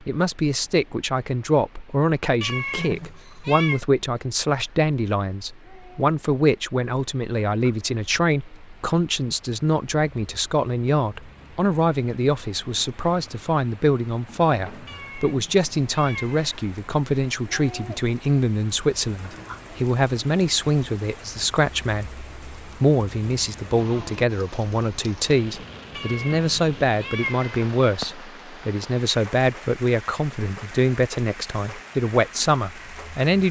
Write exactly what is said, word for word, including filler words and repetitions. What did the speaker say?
It must be a stick which I can drop, or on occasion kick, one with which I can slash dandelions, one for which, when ultimately I leave it in a train, conscience does not drag me to Scotland Yard. On arriving at the office, was surprised to find the building on fire, but was just in time to rescue the confidential treaty between England and Switzerland. He will have as many swings with it as the scratch man, more if he misses the ball altogether upon one or two tees. It is never so bad, but it might have been worse. It is never so bad, but we are confident of doing better next time. Did a wet summer and ended